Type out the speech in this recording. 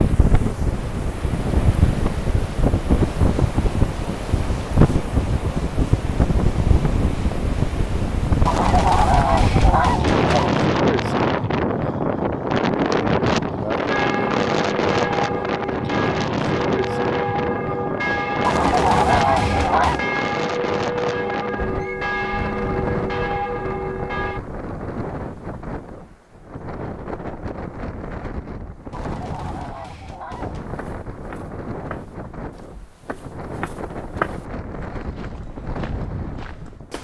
(no speech)